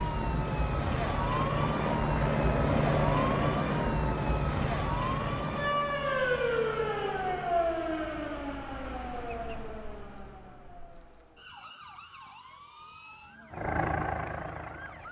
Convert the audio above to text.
(no speech)